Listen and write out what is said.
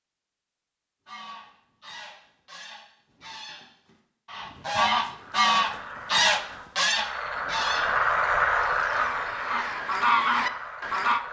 (no speech)